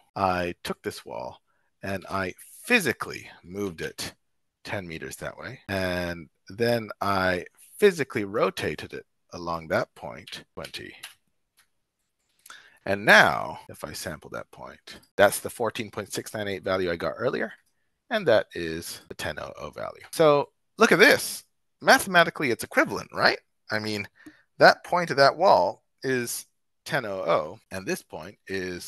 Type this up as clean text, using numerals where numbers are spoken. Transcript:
I took this wall and I physically moved it 10 meters that way. And then I physically rotated it along that point 20. And now, if I sample that point, that's the 14.698 value I got earlier, and that is the 10.00 value. So look at this. Mathematically, it's equivalent, right? I mean, that point of that wall is 10.00, and this point is